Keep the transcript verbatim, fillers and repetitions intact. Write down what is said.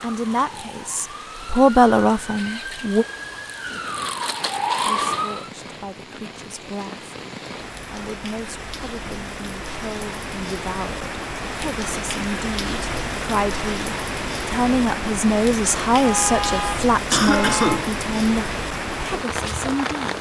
And in that case, poor Bellerophon would be scorched by the creature's breath, and would most probably be killed and devoured. Pegasus indeed, cried he, turning up his nose as high as such a flat nose could be turned up. Pegasus indeed.